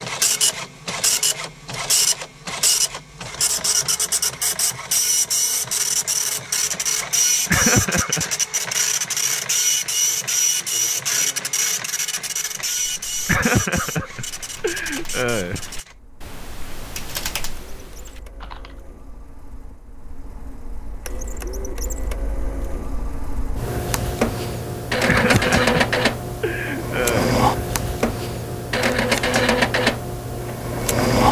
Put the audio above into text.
(no speech)